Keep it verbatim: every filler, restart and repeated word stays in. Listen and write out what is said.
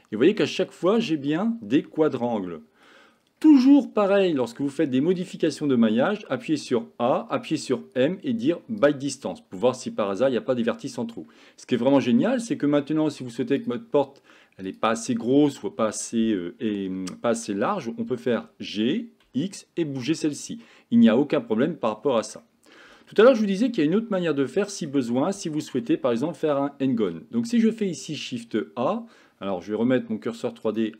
Et vous voyez qu'à chaque fois, j'ai bien des quadrangles. Toujours pareil, lorsque vous faites des modifications de maillage, appuyez sur A, appuyez sur M et dire by distance pour voir si par hasard il n'y a pas des vertices en trop. Ce qui est vraiment génial, c'est que maintenant, si vous souhaitez que votre porte elle n'est pas assez grosse ou pas assez, euh, et, pas assez large, on peut faire G, X et bouger celle-ci. Il n'y a aucun problème par rapport à ça. Tout à l'heure, je vous disais qu'il y a une autre manière de faire si besoin, si vous souhaitez par exemple faire un N-gone. Donc si je fais ici Shift A, alors je vais remettre mon curseur trois D